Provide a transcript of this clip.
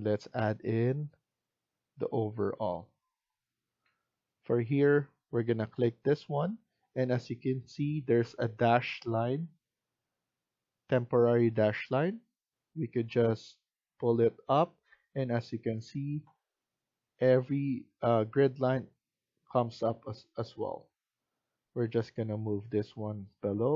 let's add in the overall. For here, we're gonna click this one, and as you can see, there's a dashed line, temporary dash line. We could just pull it up, and as you can see, every grid line comes up as well. We're just gonna move this one below.